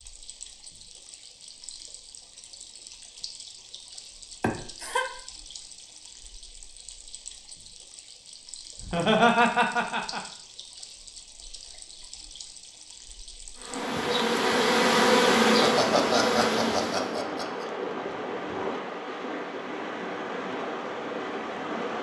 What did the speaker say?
(no speech)